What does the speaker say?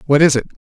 What is it?